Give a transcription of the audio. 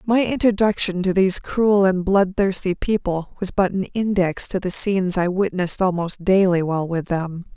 My introduction to these cruel and bloodthirsty people was but an index to the scenes I witnessed almost daily while with them.